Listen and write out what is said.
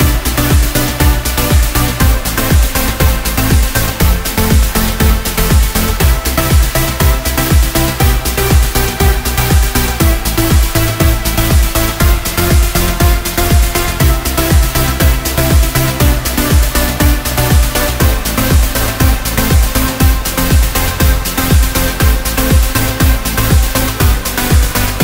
(no speech)